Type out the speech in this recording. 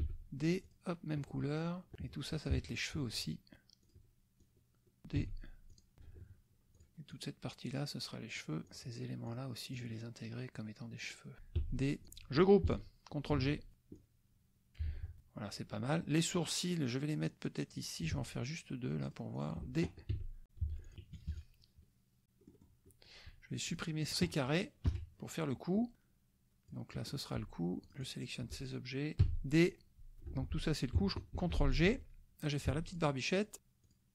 D, hop, même couleur. Et tout ça, ça va être les cheveux aussi. D. Et toute cette partie-là, ce sera les cheveux. Ces éléments-là aussi, je vais les intégrer comme étant des cheveux. D. Je groupe. CTRL-G. Voilà, c'est pas mal. Les sourcils, je vais les mettre peut-être ici. Je vais en faire juste 2, là, pour voir. D. Je vais supprimer ces carrés pour faire le coup. Donc là, ce sera le coup. Je sélectionne ces objets. D. Donc tout ça, c'est le coup. CTRL-G. Là, je vais faire la petite barbichette.